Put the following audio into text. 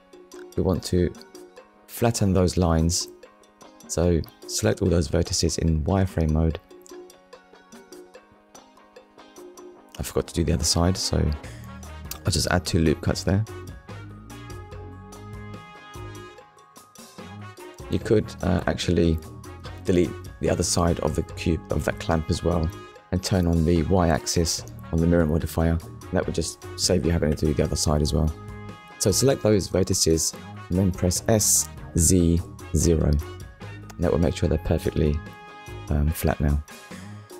we want to flatten those lines. So select all those vertices in wireframe mode. I forgot to do the other side, so I'll just add 2 loop cuts there. You could actually delete the other side of the cube, of that clamp as well, and turn on the y-axis on the mirror modifier. That would just save you having to do the other side as well. So select those vertices and then press SZ0. That will make sure they're perfectly flat now.